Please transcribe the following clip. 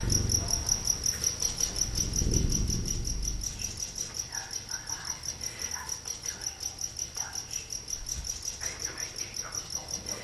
(no speech)